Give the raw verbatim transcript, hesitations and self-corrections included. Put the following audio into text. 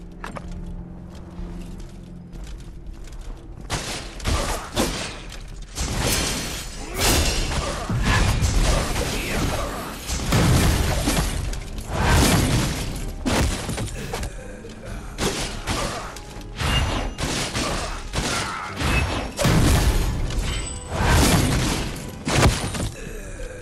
(no speech)